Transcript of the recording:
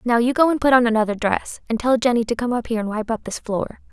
Now you go and put on another dress, and tell Jenny to come up here and wipe up this floor.